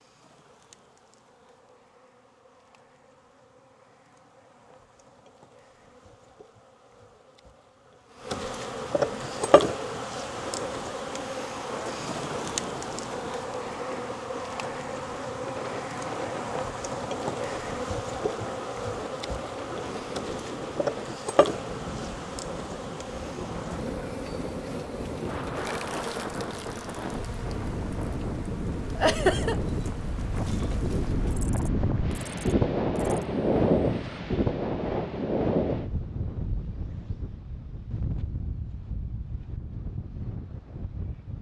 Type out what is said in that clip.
(no speech)